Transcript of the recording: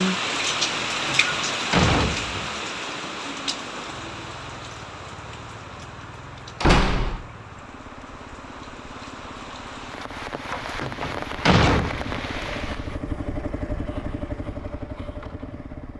(no speech)